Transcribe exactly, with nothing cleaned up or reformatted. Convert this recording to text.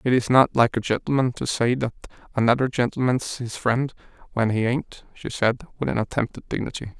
It is not like a gentleman to say that another gentleman's his friend when he ain't, she said with an attempt at dignity.